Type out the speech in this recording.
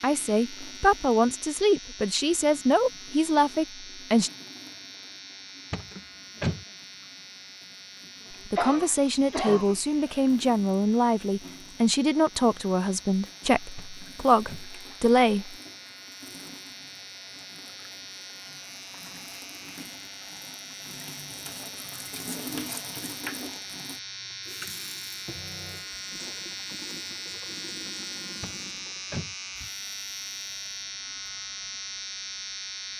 I say, Papa wants to sleep, but she says no, he's laughing, and The conversation at table soon became general and lively, and she did not talk to her husband. Check. Clog. Delay.